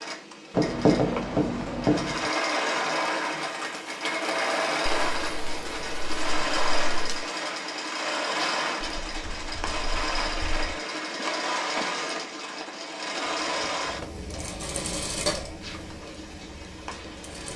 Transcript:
(no speech)